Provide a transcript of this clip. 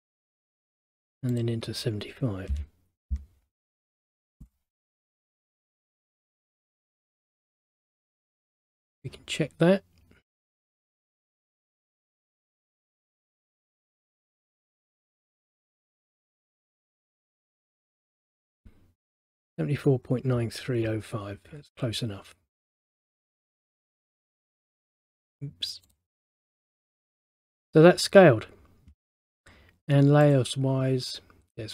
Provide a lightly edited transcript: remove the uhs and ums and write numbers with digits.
and then into 75. We can check that. $74.9305. That's close enough. Oops. So that's scaled. And layers wise,